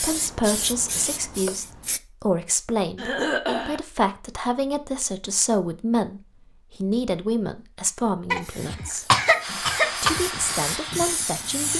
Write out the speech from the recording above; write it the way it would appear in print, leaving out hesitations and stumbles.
can purchase is excused or explained by the fact that having a desert to sow with men, he needed women as farming implements. To the extent of manufacturing